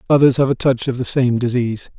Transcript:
Others have a touch of the same disease.